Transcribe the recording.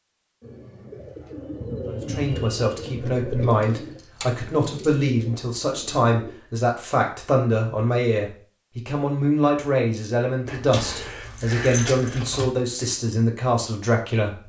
I've trained myself to keep an open mind. I could not have believed until such time as that fact thunder on my ear. He come on moonlight rays as elemental dust, as again Jonathan saw those sisters in the castle of Dracula.